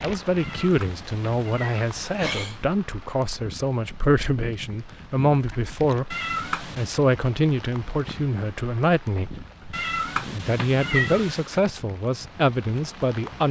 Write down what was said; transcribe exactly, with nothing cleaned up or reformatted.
I was very curious to know what I had said or done to cause her so much perturbation a moment before, and so I continued to importune her to enlighten me. That he had been very successful was evidenced by the